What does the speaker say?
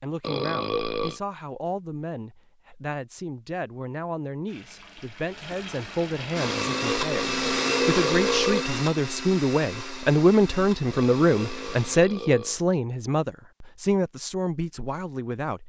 and looking round, he saw how all the men that had seemed dead were now on their knees, with bent heads and folded hands as if in prayer. With a great shriek his mother swooned away, and the women turned him from the room, and said he had slain his mother. Seeing that the storm beats wildly without,